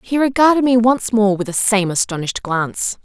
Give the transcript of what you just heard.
He regarded me once more with the same astonished glance.